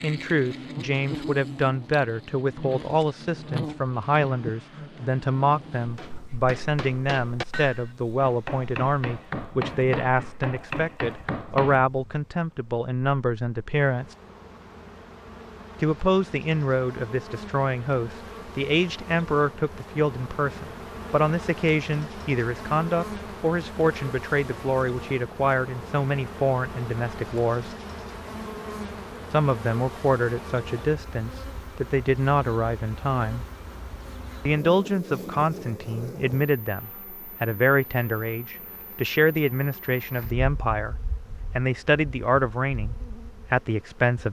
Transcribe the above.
In truth, James would have done better to withhold all assistance from the Highlanders than to mock them by sending them, instead of the well-appointed army which they had asked and expected, a rabble contemptible in numbers and appearance. To oppose the inroad of this destroying host, the aged emperor took the field in person, but on this occasion either his conduct or his fortune betrayed the glory which he had acquired in so many foreign and domestic wars. Some of them were quartered at such a distance that they did not arrive in time. The indulgence of Constantine admitted them, at a very tender age, to share the administration of the empire, and they studied the art of reigning, at the expense of